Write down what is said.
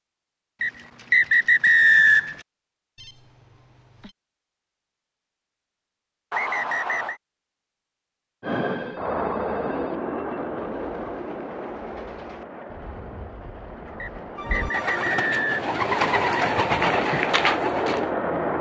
(no speech)